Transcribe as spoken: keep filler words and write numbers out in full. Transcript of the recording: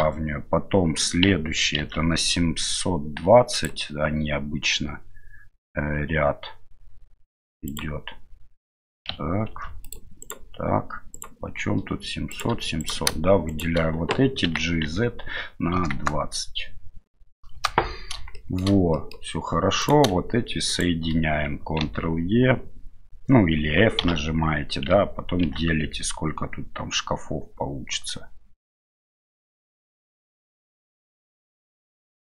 уравниваю. Потом следующий это на семьсот двадцать. Они обычно э, ряд идет. Так, так. Почем тут семьсот, семьсот? Да, выделяю вот эти джи зет на двадцать. Во, все хорошо. Вот эти соединяем. контрол-е. Ну или эф нажимаете, да, потом делите, сколько тут там шкафов получится.